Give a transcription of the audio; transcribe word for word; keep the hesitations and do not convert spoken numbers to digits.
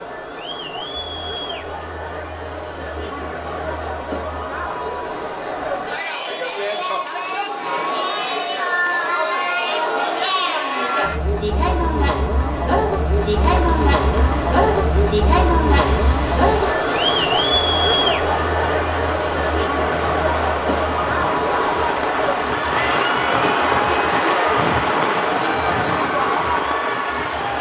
(no speech)